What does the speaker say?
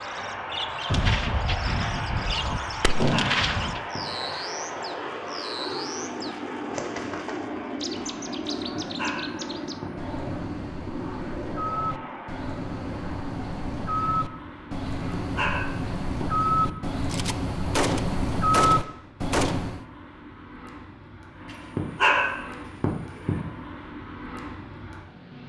(no speech)